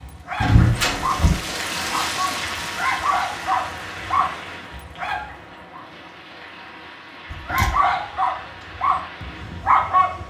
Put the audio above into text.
(no speech)